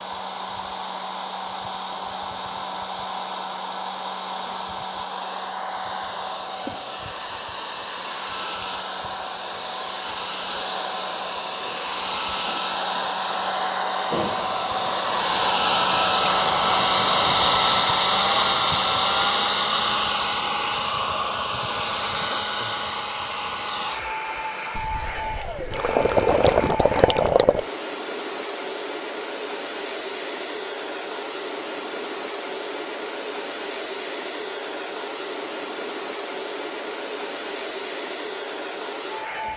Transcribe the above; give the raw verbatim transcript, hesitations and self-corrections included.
(no speech)